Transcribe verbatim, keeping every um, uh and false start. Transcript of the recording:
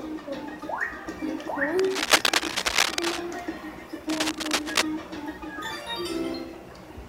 (no speech)